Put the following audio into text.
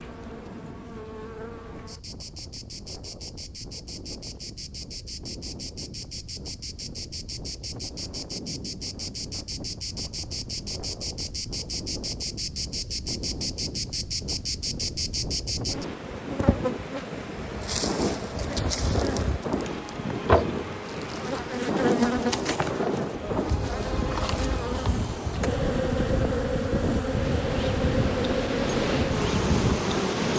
(no speech)